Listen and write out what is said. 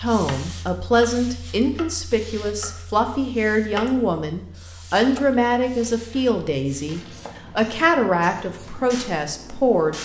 home a pleasant, inconspicuous, fluffy-haired young woman, undramatic as a field daisy, a cataract of protest poured